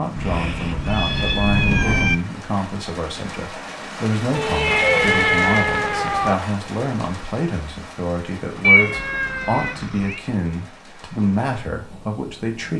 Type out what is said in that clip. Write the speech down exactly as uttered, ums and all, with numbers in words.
Not drawn from without, but lying within the compass of our subject. There is no compass given to marvel, since thou hast learned on Plato's authority that words ought to be akin to the matter of which they treat.